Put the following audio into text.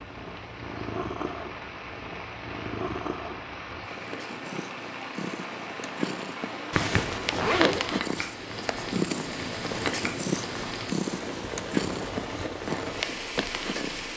(no speech)